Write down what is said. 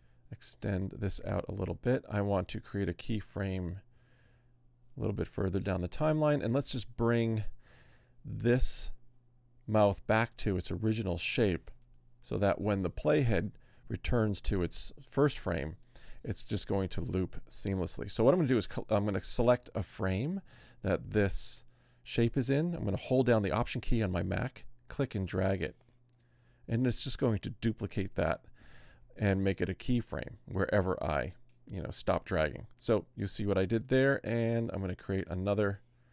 extend this out a little bit. I want to create a keyframe a little bit further down the timeline, and let's just bring this mouth back to its original shape so that when the playhead returns to its first frame, it's just going to loop seamlessly. So what I'm going to do is I'm going to select a frame that this shape is in. I'm going to hold down the Option key on my Mac, click and drag it. And it's just going to duplicate that and make it a keyframe wherever I stop dragging. So you see what I did there, and I'm going to create another